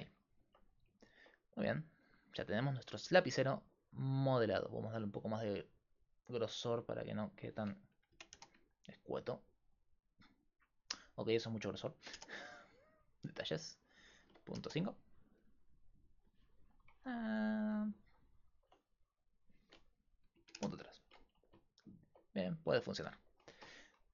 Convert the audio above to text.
Muy bien. Ya tenemos nuestro lapicero modelado. Vamos a darle un poco más de grosor para que no quede tan escueto. Ok, eso es mucho grosor. Detalles. Punto 5. Punto 3. Bien, puede funcionar.